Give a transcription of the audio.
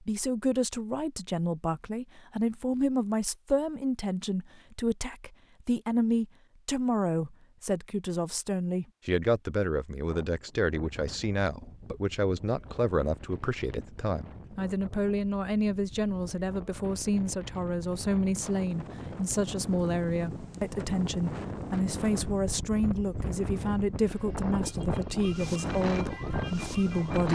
Be so good as to ride to General Barclay and inform him of my firm intention to attack the enemy tomorrow," said Kutuzov sternly. She had got the better of me with a dexterity which I see now, but which I was not clever enough to appreciate at the time. Neither Napoleon nor any of his generals had ever before seen such horrors or so many slain in such a small area. At attention, and his face wore a strained look as if he found it difficult to master the fatigue of his old and feeble body.